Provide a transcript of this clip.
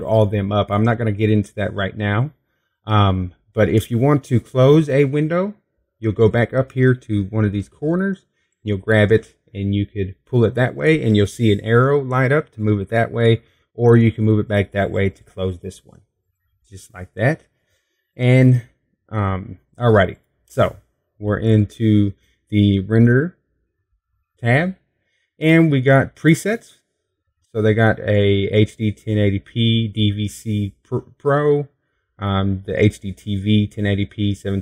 all of them up. I'm not going to get into that right now. But if you want to close a window, you'll go back up here to one of these corners. You'll grab it and you could pull it that way and you'll see an arrow light up to move it that way, or you can move it back that way to close this one. Just like that. And alrighty, so we're into the render tab and we got presets. So they got a HD 1080p DVC Pro, the HD TV 1080p